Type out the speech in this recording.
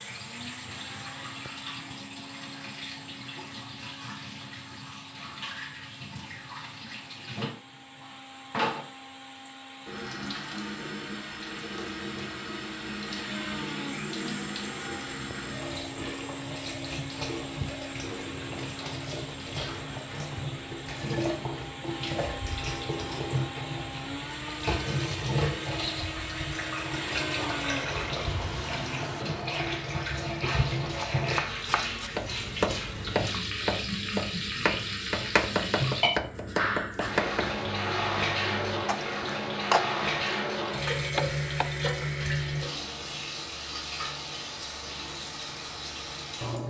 (no speech)